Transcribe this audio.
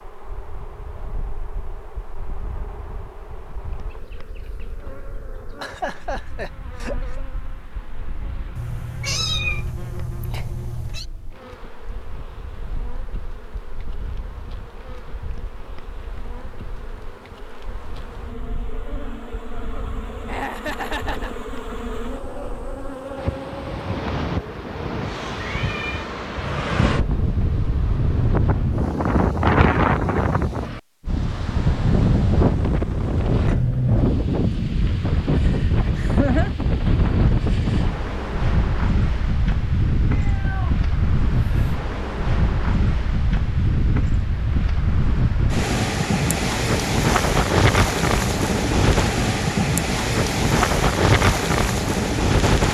(no speech)